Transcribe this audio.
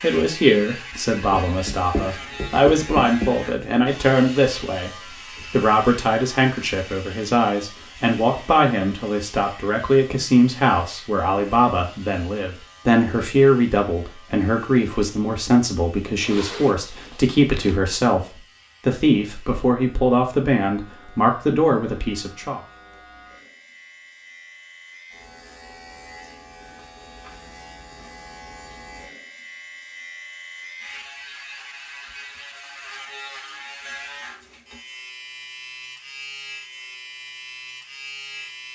"It was here," said Baba Mustapha. "I was blindfolded, and I turned this way." The robber tied his handkerchief over his eyes, and walked by him till they stopped directly at Cassim's house, where Ali Baba then lived. Then her fear redoubled, and her grief was the more sensible because she was forced to keep it to herself. The thief, before he pulled off the band, marked the door with a piece of chalk.